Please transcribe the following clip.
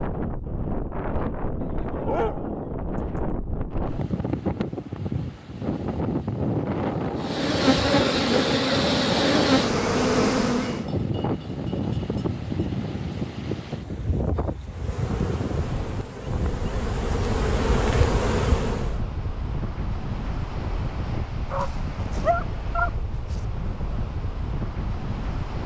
(no speech)